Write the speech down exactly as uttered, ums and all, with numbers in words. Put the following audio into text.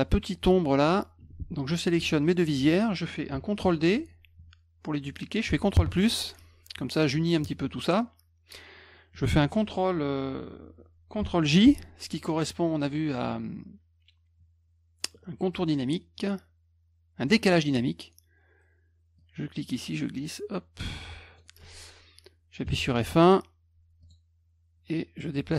la petite ombre là, donc je sélectionne mes deux visières, je fais un contrôle D pour les dupliquer, je fais contrôle plus, comme ça j'unis un petit peu tout ça. Je fais un contrôle euh, contrôle J, ce qui correspond, on a vu, à un contour dynamique, un décalage dynamique. Je clique ici, je glisse, hop, j'appuie sur F un et je déplace